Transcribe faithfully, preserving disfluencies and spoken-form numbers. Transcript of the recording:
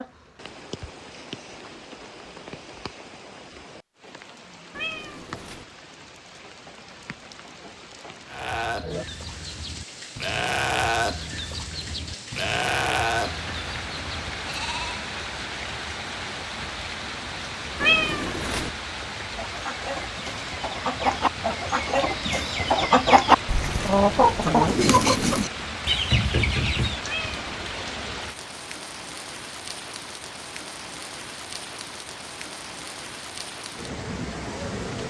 (no speech)